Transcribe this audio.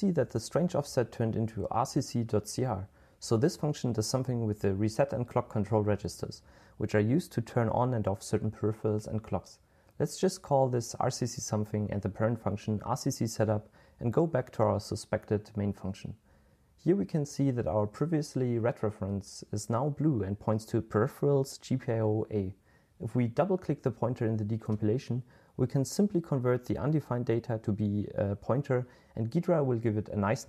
see that the strange offset turned into rcc.cr. So this function does something with the reset and clock control registers, which are used to turn on and off certain peripherals and clocks. Let's just call this rcc something and the parent function rcc setup and go back to our suspected main function. Here we can see that our previously red reference is now blue and points to peripherals GPIO-A. If we double click the pointer in the decompilation, we can simply convert the undefined data to be a pointer, and Ghidra will give it a nice